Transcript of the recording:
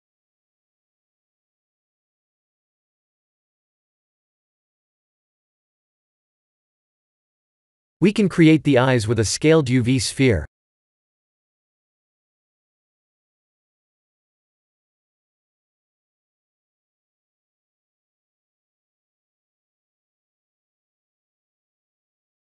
We can create the eyes with a scaled UV sphere.